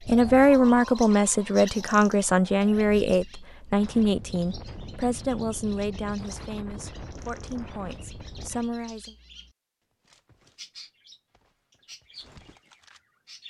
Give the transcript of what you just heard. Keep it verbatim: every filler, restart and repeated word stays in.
In a very remarkable message read to Congress on January eighth, nineteen eighteen, President Wilson laid down his famous fourteen points, summarizing